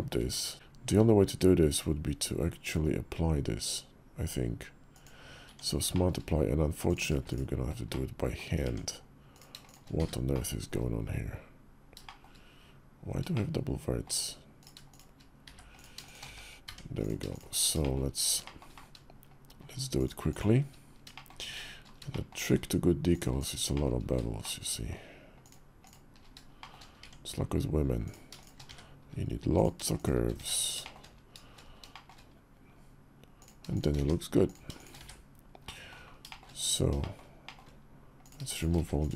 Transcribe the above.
this. The only way to do this would be to actually apply this, I think. So smart apply, and unfortunately we're gonna have to do it by hand. What on earth is going on here? Why do we have double verts? There we go. So let's do it quickly. And the trick to good decals is a lot of bevels, you see. It's like with women. You need lots of curves. And then it looks good. So let's remove all